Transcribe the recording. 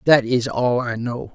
That is all I know.